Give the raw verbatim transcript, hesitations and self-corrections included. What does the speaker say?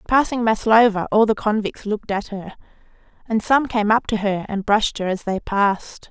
Passing Maslova, all the convicts looked at her, and some came up to her and brushed her as they passed.